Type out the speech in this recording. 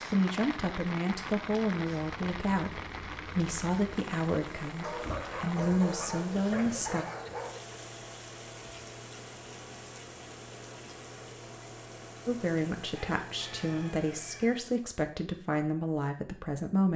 Then he jumped up and ran to the hole in the wall to look out, and he saw that the hour had come, and the moon was so low in the sky so very much attached to him that he scarcely expected to find them alive at the present moment.